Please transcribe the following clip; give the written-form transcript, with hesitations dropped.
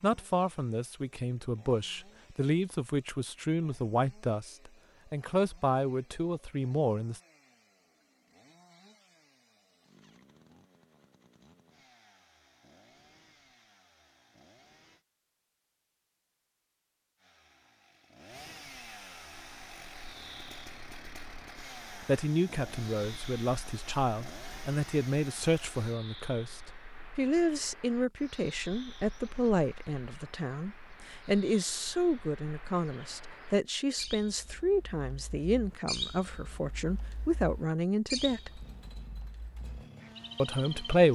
Not far from this we came to a bush, the leaves of which were strewn with a white dust, and close by were 2 or 3 more in the that he knew Captain Rose, who had lost his child, and that he had made a search for her on the coast. He lives in reputation at the polite end of the town, and is so good an economist that she spends 3 times the income of her fortune without running into debt. Got home to play